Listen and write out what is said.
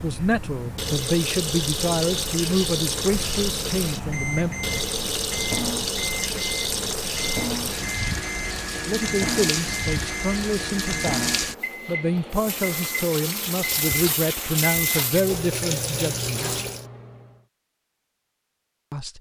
It was natural that they should be desirous to remove a disgraceful stain from the memory. Political feelings they strongly sympathize, but the impartial historian must with regret pronounce a very different judgment.